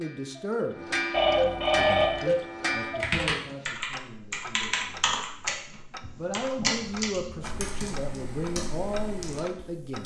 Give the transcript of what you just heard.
disturbed. But I will give you a prescription that will bring it all right again.